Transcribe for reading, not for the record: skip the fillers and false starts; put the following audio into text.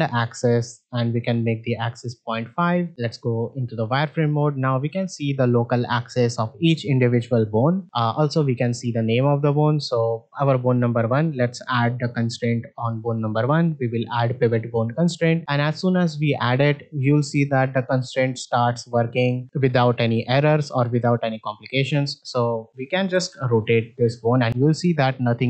the axis, and we can make the axis 0.5. Let's go into the wireframe mode. Now we can see the local axis of each individual bone. Also we can see the name of the bone. So our bone number 1, let's add the constraint on bone number 1. We will add pivot bone constraint, and as soon as we add it, you'll see that the constraint starts working without any errors or without any complications. So we can just rotate this bone and you'll see that nothing